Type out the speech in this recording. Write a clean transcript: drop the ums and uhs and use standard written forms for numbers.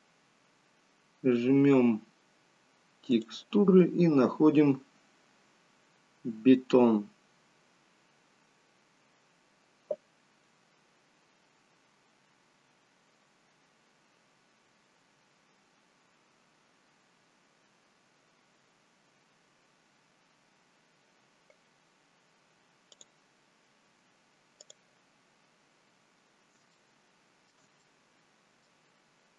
Жмем текстуры и находим бетон.